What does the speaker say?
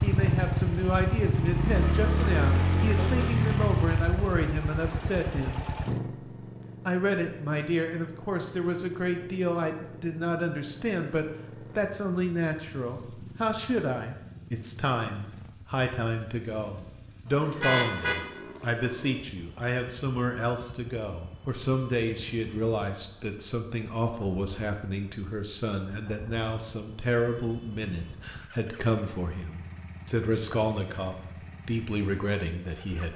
He may have some new ideas in his head just now. He is thinking them over, and I worry him and upset him. I read it, my dear, and of course there was a great deal I did not understand, but that's only natural. How should I? It's time. High time to go. Don't follow me. I beseech you. I have somewhere else to go. For some days she had realized that something awful was happening to her son, and that now some terrible minute had come for him, said Raskolnikov, deeply regretting that he had